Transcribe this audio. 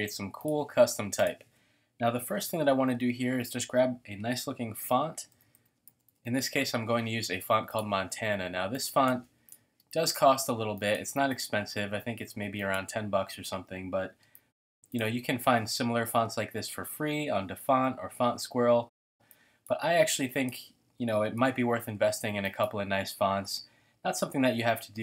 create some cool custom type. Now the first thing that I want to do here is just grab a nice looking font. In this case I'm going to use a font called Montana. Now this font does cost a little bit. It's not expensive. I think it's maybe around 10 bucks or something, but you know, you can find similar fonts like this for free on DaFont or Font Squirrel. But I actually think, you know, it might be worth investing in a couple of nice fonts. Not something that you have to do